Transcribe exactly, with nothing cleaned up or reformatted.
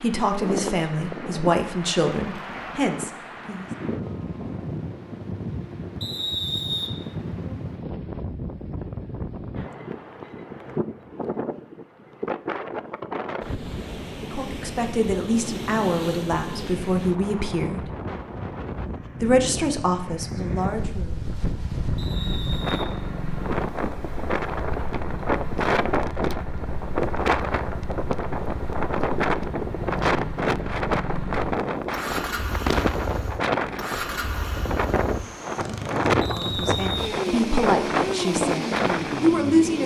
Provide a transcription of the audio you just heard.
He talked of his family, his wife and children. Hence, the court expected that at least an hour would elapse before he reappeared. The registrar's office was a large room. She said, "You are losing